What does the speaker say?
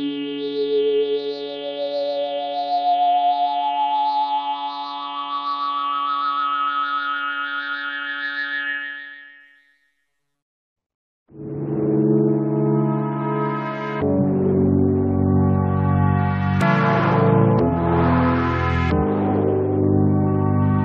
(no speech)